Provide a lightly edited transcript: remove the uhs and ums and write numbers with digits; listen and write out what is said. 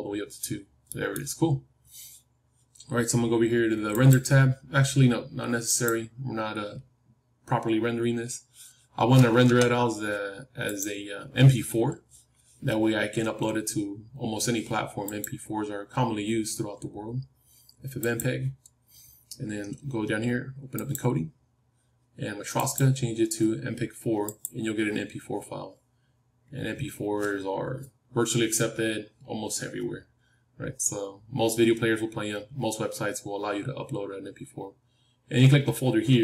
all the way up to 2. There it is. Cool. All right, so I'm gonna go over here to the render tab. Actually, no, not necessary. We're not properly rendering this. I want to render it as a MP4. That way I can upload it to almost any platform. MP4s are commonly used throughout the world. FFmpeg. And then go down here, open up encoding. And Matroska, change it to MPEG-4, and you'll get an MP4 file. And MP4s are virtually accepted almost everywhere. Right, so most video players will play them. Most websites will allow you to upload an MP4. And you click the folder here.